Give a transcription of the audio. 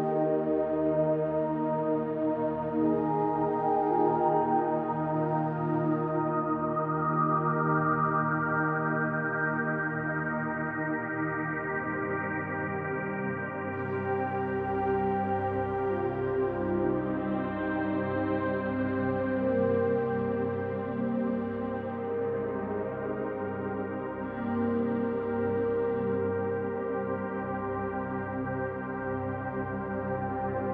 (no speech)